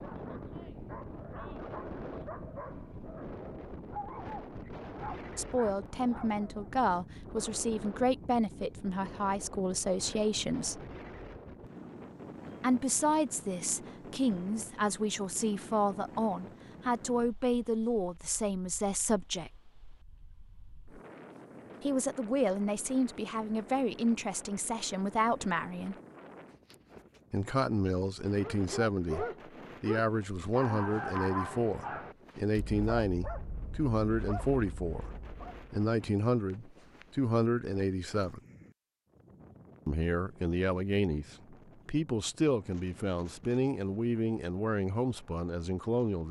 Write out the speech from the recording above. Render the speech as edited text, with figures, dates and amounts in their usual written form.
Spoiled, temperamental girl was receiving great benefit from her high school associations. And besides this, kings, as we shall see farther on, had to obey the law the same as their subject. He was at the wheel and they seemed to be having a very interesting session without Marion. In cotton mills in 1870, the average was 184. In 1890, 244. In 1900, 287. Here in the Alleghenies, people still can be found spinning and weaving and wearing homespun as in colonial days.